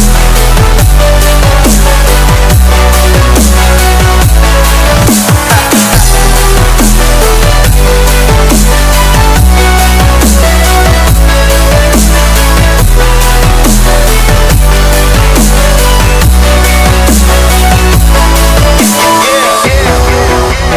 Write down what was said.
(no speech)